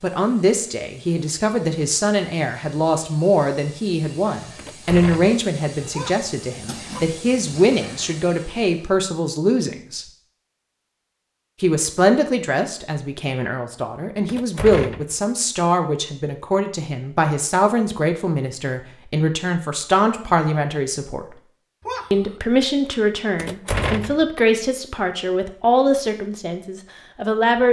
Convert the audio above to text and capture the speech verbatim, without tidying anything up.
But on this day he had discovered that his son and heir had lost more than he had won, and an arrangement had been suggested to him that his winnings should go to pay Percival's losings. He was splendidly dressed, as became an earl's daughter, and he was brilliant with some star which had been accorded to him by his sovereign's grateful minister in return for staunch parliamentary support. And permission to return, and Philip graced his departure with all the circumstances of elaborate